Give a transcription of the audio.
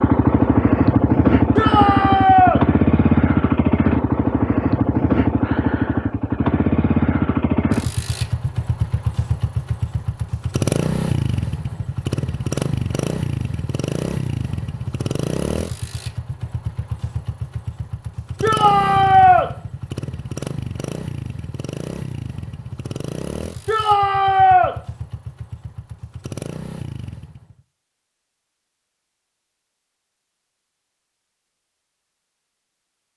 (no speech)